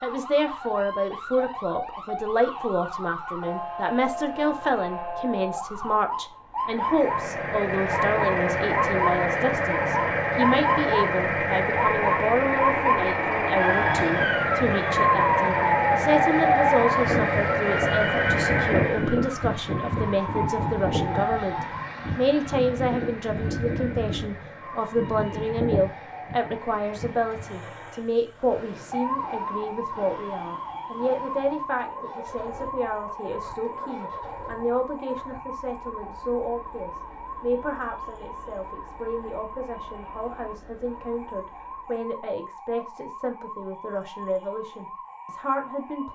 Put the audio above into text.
It was therefore about 4 o'clock of a delightful autumn afternoon that Mr. Gilfillan commenced his march, in hopes, although Stirling was 18 miles distant, he might be able, by becoming a borrower overnight for an hour or 2, to reach it that evening. The settlement has also suffered through its effort to secure open discussion of the methods of the Russian government. Many times I have been driven to the confession of the blundering Emile. It requires ability to make what we seem agree with what we are. And yet the very fact that the sense of reality is so keen, and the obligation of the settlement so obvious, may perhaps in itself explain the opposition Hull House has encountered when it expressed its sympathy with the Russian Revolution. His heart had been